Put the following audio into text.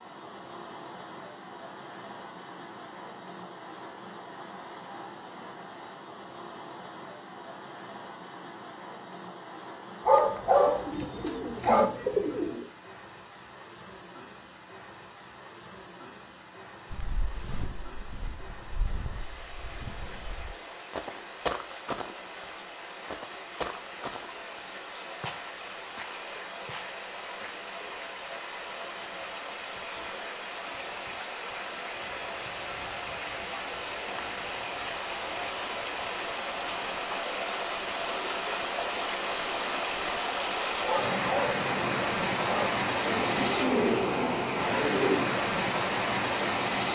(no speech)